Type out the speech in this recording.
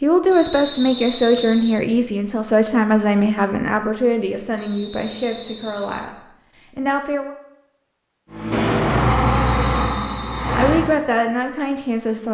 He will do his best to make your sojourn here easy until such time as I may have an opportunity of sending you by ship to Carlisle. And now farewell. I regret that an unkind chance has